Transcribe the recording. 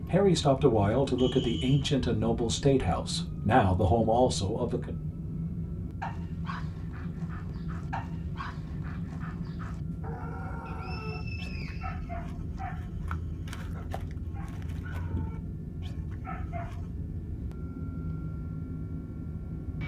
Harry stopped a while to look at the ancient and noble State House, now the home also of a...